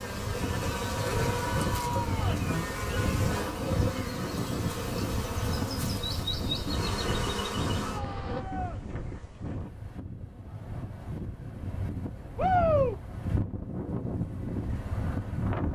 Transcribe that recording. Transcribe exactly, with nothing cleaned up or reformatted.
(no speech)